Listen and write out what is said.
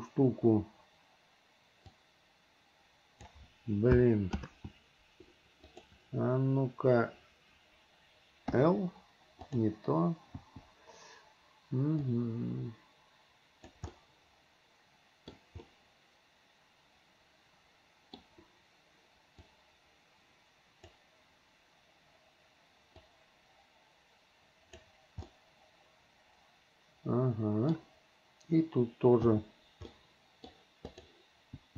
штуку. Блин. А ну-ка. L. Не то. Угу. Ага. И тут тоже.